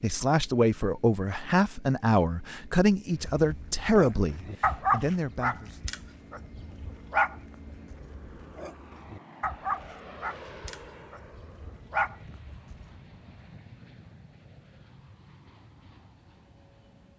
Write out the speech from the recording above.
They slashed away for over half an hour, cutting each other terribly, and then their backers...